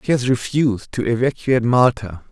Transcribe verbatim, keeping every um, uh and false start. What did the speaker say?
He has refused to evacuate Malta.